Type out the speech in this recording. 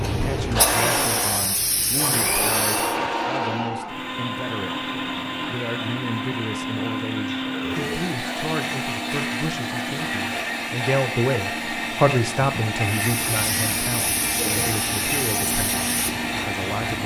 catching pressure on wounded guys, all the most inveterate. They are green and vigorous in old age. The Blues charged into the first bushes he came to and galloped away, hardly stopping until he reached Nottingham Town, the British material defense, as a logical